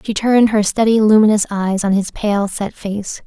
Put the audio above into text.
She turned her steady, luminous eyes on his pale, set face.